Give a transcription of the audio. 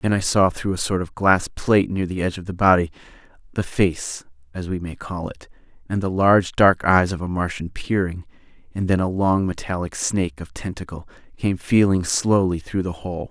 and I saw through a sort of glass plate near the edge of the body the face, as we may call it, and the large dark eyes of a Martian peering, and then a long metallic snake of tentacle came feeling slowly through the hole.